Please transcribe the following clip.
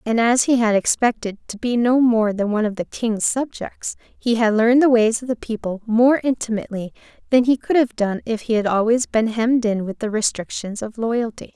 And as he had expected to be no more than one of the king's subjects, he had learned the ways of the people more intimately than he could have done if he had always been hemmed in with the restrictions of loyalty.